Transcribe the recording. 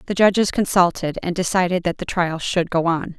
The judges consulted and decided that the trial should go on.